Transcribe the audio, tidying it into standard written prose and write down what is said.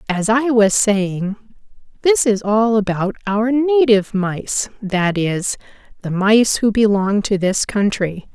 as I was saying, this is all about our native mice, that is, the mice who belong to this country.